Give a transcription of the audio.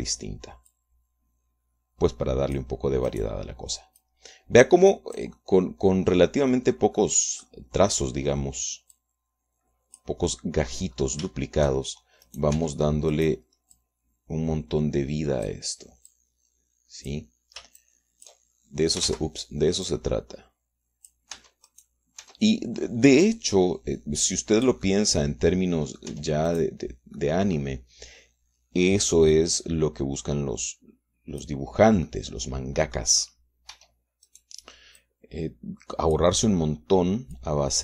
distinta, pues para darle un poco de variedad a la cosa. Vea cómo con relativamente pocos trazos, digamos, pocos gajitos duplicados, vamos dándole un montón de vida a esto, ¿sí? De eso se trata. Y de hecho, si usted lo piensa en términos ya de anime, eso es lo que buscan los dibujantes, los mangakas. Ahorrarse un montón a base